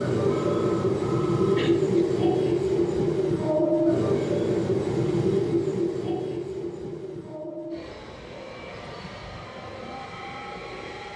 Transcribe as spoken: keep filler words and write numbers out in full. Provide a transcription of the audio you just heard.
(no speech)